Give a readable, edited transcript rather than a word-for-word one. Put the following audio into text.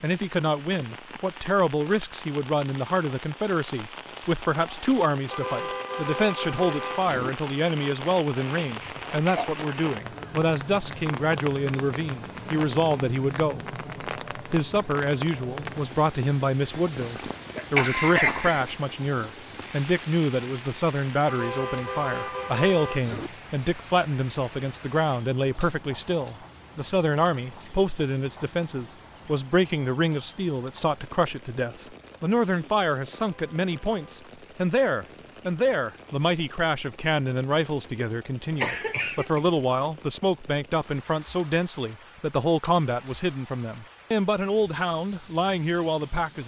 and if he could not win, what terrible risks he would run in the heart of the Confederacy, with perhaps 2 armies to fight. The defense should hold its fire until the enemy is well within range, and that's what we're doing." But as dusk came gradually in the ravine, he resolved that he would go. His supper, as usual, was brought to him by Miss Woodville. There was a terrific crash much nearer, and Dick knew that it was the Southern batteries opening fire. A hail came, and Dick flattened himself against the ground and lay perfectly still. The Southern army, posted in its defenses, was breaking the ring of steel that sought to crush it to death. "The Northern fire has sunk at many points, and there! And there!" The mighty crash of cannon and rifles together continued, but for a little while the smoke banked up in front so densely that the whole combat was hidden from them. "I am but an old hound, lying here while the pack is